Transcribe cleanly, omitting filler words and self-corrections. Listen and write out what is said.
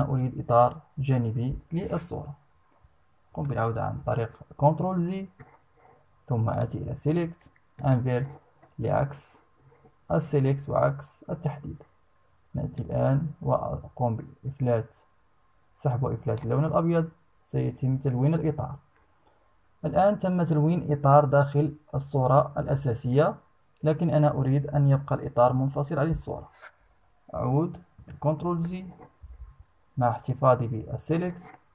أريد إطار جانبي للصورة. قم بالعودة عن طريق CTRL Z، ثم آتي إلى Select Invert لعكس السيلكت وعكس التحديد. نأتي الآن وأقوم بإفلات سحب وإفلات اللون الأبيض، سيتم تلوين الإطار. الآن تم تلوين إطار داخل الصورة الأساسية، لكن أنا أريد أن يبقى الإطار منفصل عن الصورة. أعود CTRL Z مع احتفاظي بالسيلكت